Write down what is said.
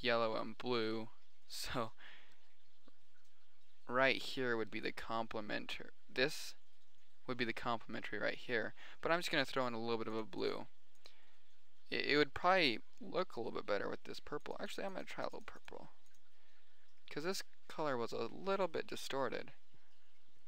yellow and blue. So right here would be the complementary. This would be the complementary right here. But I'm just going to throw in a little bit of a blue. It would probably look a little bit better with this purple. Actually, I'm going to try a little purple, because this color was a little bit distorted.